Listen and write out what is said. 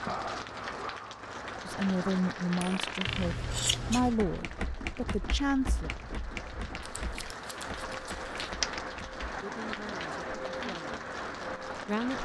Another remonstrative head. My lord, but the Chancellor. Round